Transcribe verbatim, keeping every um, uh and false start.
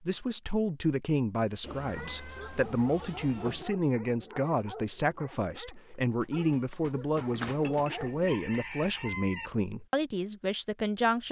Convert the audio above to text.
This was told to the king by the scribes, that the multitude were sinning against God as they sacrificed, and were eating before the blood was well washed away and the flesh was made clean. Qualities which the conjunction